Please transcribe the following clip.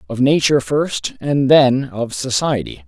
of nature first and then of society.